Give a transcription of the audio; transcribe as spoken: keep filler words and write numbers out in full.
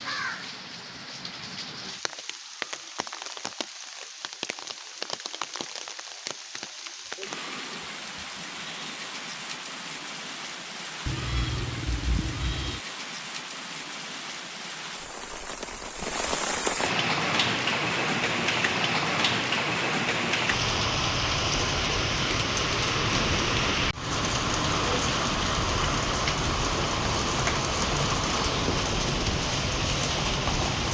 (no speech)